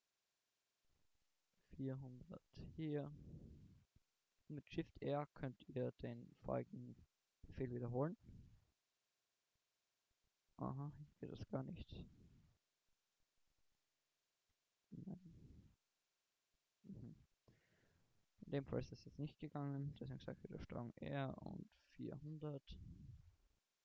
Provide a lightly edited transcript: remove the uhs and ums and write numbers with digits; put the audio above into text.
400 hier. Mit Shift R könnt ihr den folgenden Befehl wiederholen. Aha, hier geht das gar nicht. In dem Fall ist das jetzt nicht gegangen, deswegen sage ich wieder Steuerung R und 400.